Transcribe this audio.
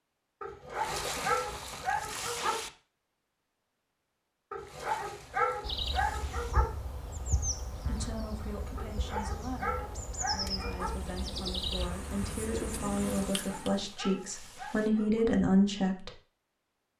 Internal preoccupations alone. Marie's eyes were bent upon the floor, and tears were falling over her flushed cheeks, unheeded and unchecked.